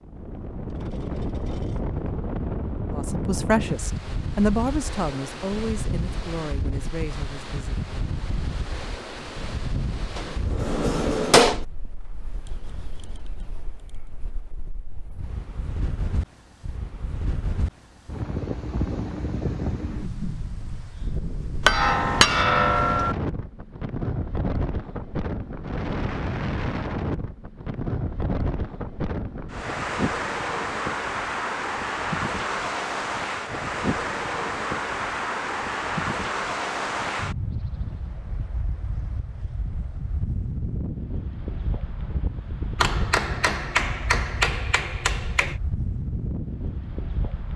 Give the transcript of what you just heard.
Glossop was freshest, and the barber's tongue was always in its glory when his razor was busy.